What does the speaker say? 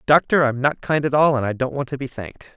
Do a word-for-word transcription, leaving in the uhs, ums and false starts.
Doctor, I'm not kind at all, and I don't want to be thanked.